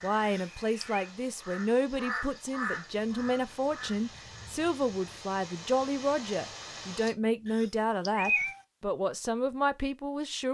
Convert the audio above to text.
Why, in a place like this where nobody puts in but gentlemen of fortune, silver would fly the Jolly Roger. You don't make no doubt of that. But what some of my people was sure